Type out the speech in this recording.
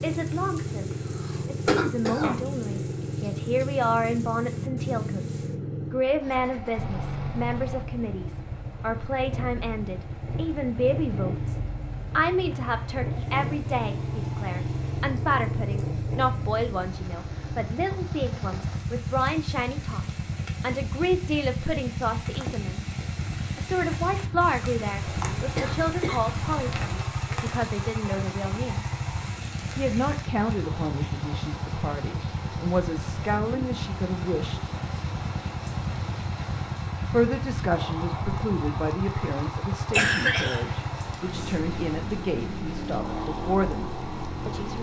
Is it long since? It seems a moment only, yet here we are in bonnets and tailcoats, grave men of business, members of committees, our playtime ended, even baby votes. "I mean to have turkey every day," he declared, "and batter puddings, not boiled ones, you know, but little baked ones with brown shiny tops, and a great deal of pudding sauce to eat them in." A sort of white flower grew there, which the children called hollythorns, because they didn't know the real name. He had not counted upon these additions to the party, and was as scowling as she could have wished. Further discussion was precluded by the appearance of a station carriage, which turned in at the gate and stopped before them.